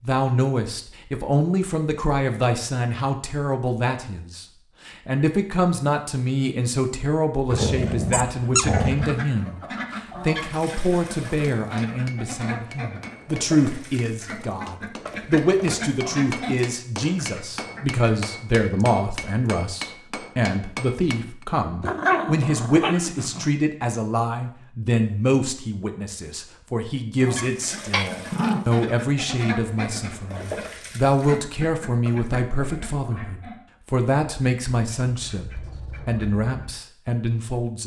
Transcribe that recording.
Thou knowest, if only from the cry of thy Son, how terrible that is. And if it comes not to me in so terrible a shape as that in which it came to him, think how poor to bear I am beside him. The truth is God. The witness to the truth is Jesus, because there the moth and rust and the thief come. When his witness is treated as a lie, then most he witnesses, for he gives it still. Know every shade of my suffering. Thou wilt care for me with thy perfect fatherhood, for that makes my sonship, and enwraps and enfolds